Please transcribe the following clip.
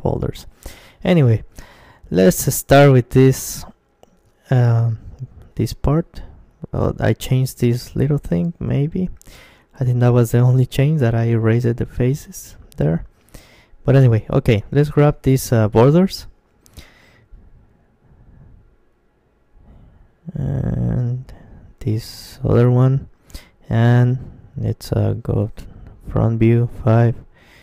folders. Anyway, let's start with this this part. I changed this little thing, maybe. I think that was the only change, that I erased the faces there. But anyway, okay, let's grab these borders. And this other one. And let's go front view 5.